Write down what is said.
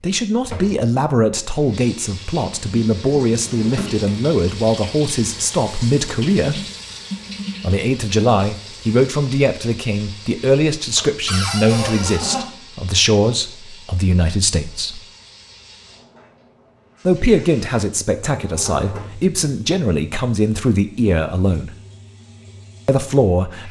They should not be elaborate toll gates of plot to be laboriously lifted and lowered while the horses stop mid-career. On the 8th of July, he wrote from Dieppe to the king the earliest description known to exist of the shores of the United States. Though Peer Gynt has its spectacular side, Ibsen generally comes in through the ear alone. The floor